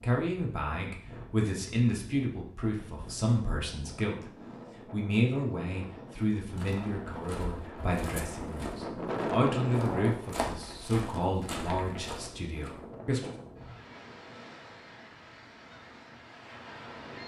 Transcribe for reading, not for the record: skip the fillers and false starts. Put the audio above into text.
Carrying the bag with its indisputable proof of some person's guilt, we made our way through the familiar corridor by the dressing rooms, out under the roof of the so-called large studio orchestra.